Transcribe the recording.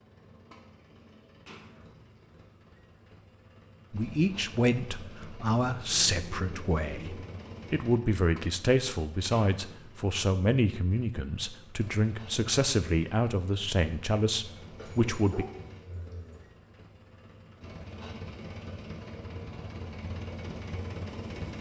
We each went our separate way. It would be very distasteful, besides, for so many communicants to drink successively out of the same chalice, which would be